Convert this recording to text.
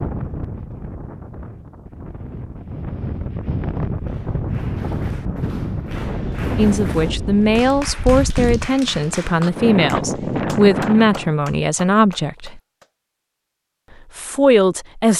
Means of which the males force their attentions upon the females, with matrimony as an object. Foiled as